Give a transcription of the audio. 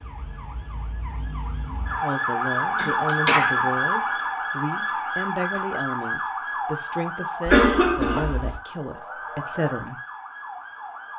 Praise the Lord, the omens of the world, weak and beggarly elements, the strength of sin, the murder that killeth, etc.